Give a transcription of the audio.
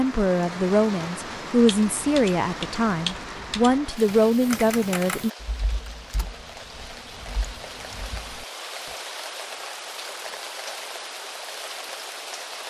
emperor of the Romans, who was in Syria at the time, one to the Roman governor of